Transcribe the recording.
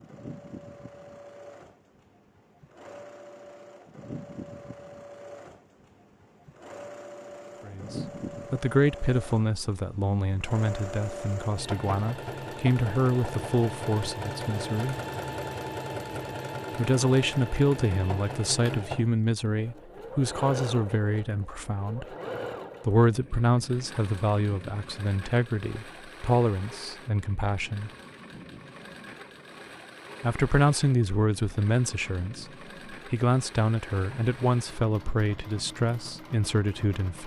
But the great pitifulness of that lonely and tormented death in Costaguana came to her with the full force of its misery. Her desolation appealed to him like the sight of human misery, whose causes are varied and profound. The words it pronounces have the value of acts of integrity, tolerance, and compassion. After pronouncing these words with immense assurance, he glanced down at her and at once fell a prey to distress, incertitude, and fear.